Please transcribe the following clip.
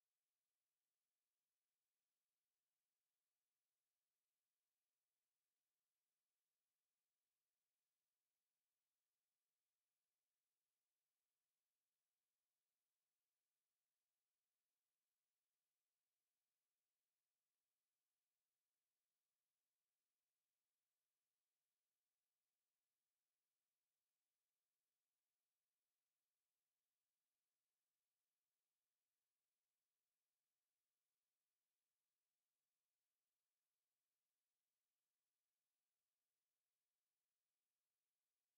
(no speech)